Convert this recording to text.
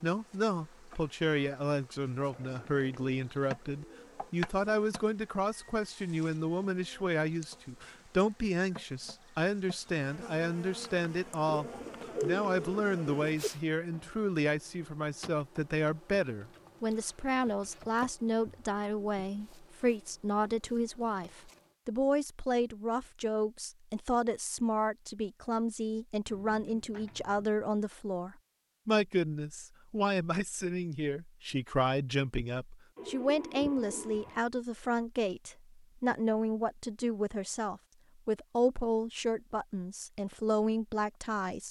No, Pulcheria Alexandrovna hurriedly interrupted. You thought I was going to cross-question you in the womanish way I used to. Don't be anxious. I understand it all. Now I've learned the ways here, and truly I see for myself that they are better. When the soprano's last note died away, Fritz nodded to his wife. The boys played rough jokes and thought it smart to be clumsy and to run into each other on the floor. My goodness, why am I sitting here? She cried, jumping up. She went aimlessly out of the front gate, not knowing what to do with herself, with opal shirt buttons and flowing black ties,